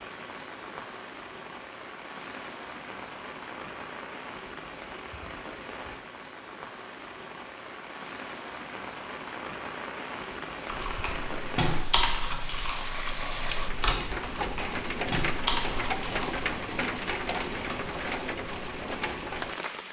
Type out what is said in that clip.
(no speech)